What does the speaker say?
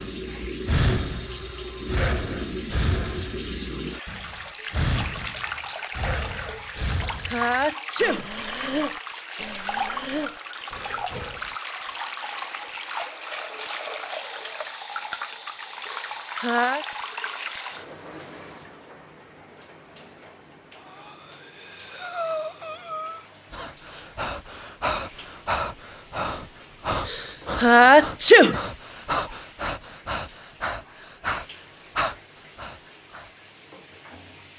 Achoo! Achoo!